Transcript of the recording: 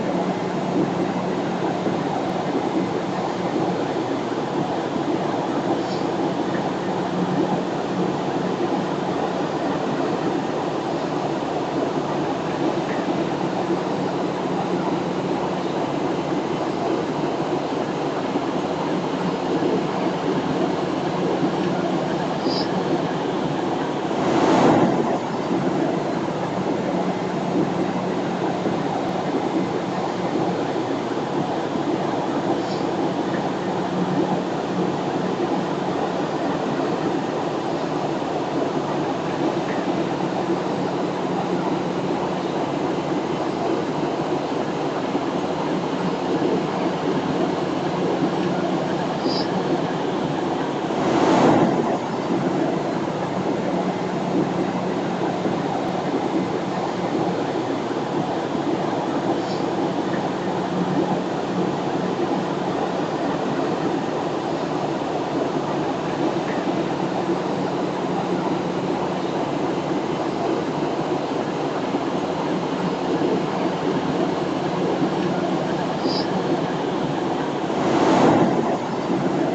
(no speech)